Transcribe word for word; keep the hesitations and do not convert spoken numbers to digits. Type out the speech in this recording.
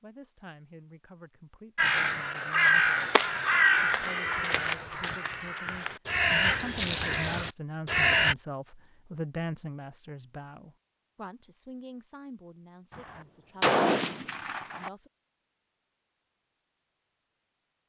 By this time, he had recovered complete possession of his own intellect. He started to realize physics carefully, and accompanied his modest announcement of himself with a dancing master's bow. Front, a swinging signboard announced it as the travel and off